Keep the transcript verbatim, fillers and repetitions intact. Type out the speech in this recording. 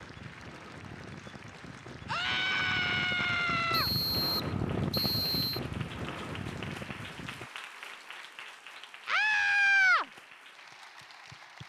(no speech)